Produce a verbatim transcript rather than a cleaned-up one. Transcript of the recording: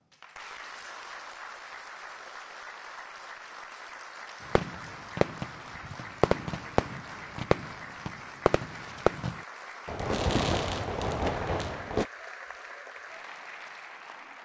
(no speech)